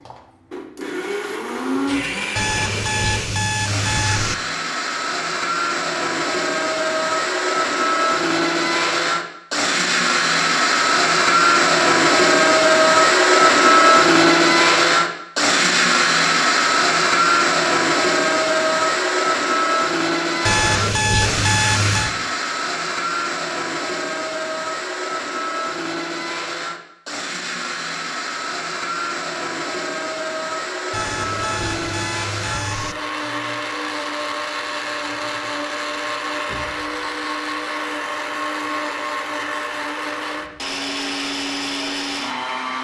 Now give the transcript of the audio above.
(no speech)